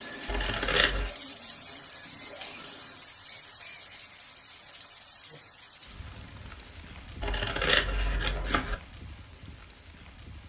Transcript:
(no speech)